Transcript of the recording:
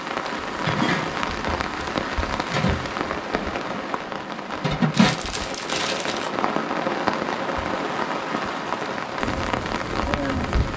(no speech)